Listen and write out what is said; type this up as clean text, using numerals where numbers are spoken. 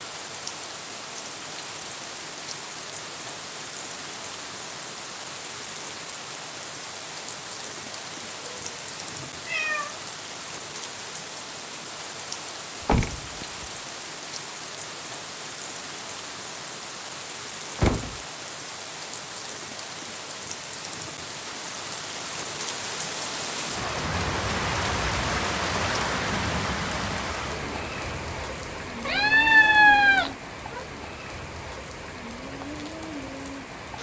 (no speech)